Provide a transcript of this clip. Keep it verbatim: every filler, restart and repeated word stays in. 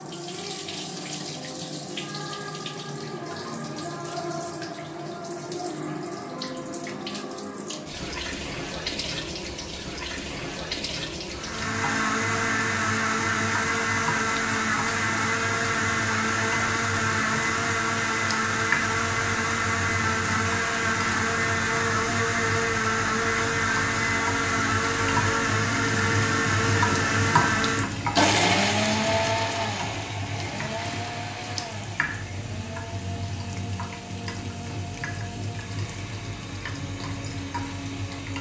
(no speech)